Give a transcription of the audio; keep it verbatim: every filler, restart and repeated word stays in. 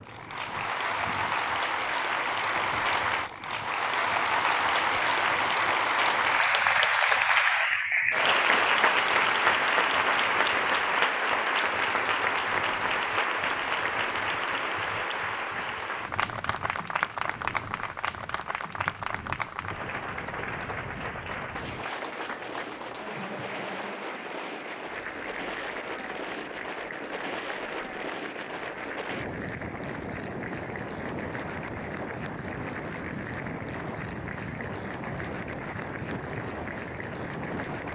(no speech)